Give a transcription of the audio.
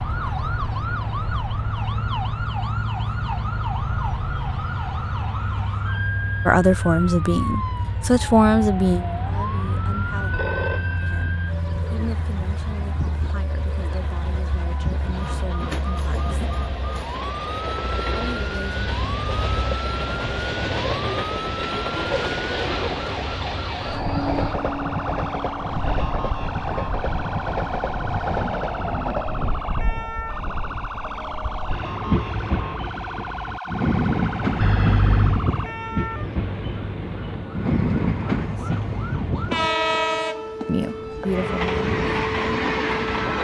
or other forms of being. Such forms of being will all be unpalatable to him, even if conventionally called higher, because their body is larger and their soul more complex. Beautiful.